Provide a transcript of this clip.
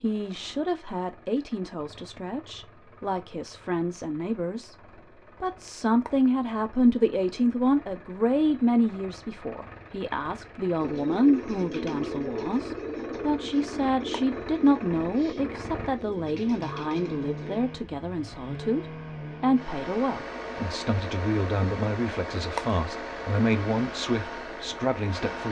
He should have had 18 toes to stretch, like his friends and neighbors, but something had happened to the 18th one a great many years before. He asked the old woman who the damsel was, but she said she did not know, except that the lady and the hind lived there together in solitude, and paid her well. I started to reel down, but my reflexes are fast, and I made one swift, straddling step forward.